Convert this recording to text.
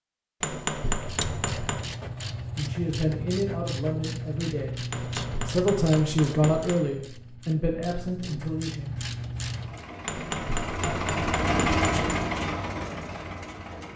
She has been in and out of London every day. Several times she has gone out early and been absent until evening.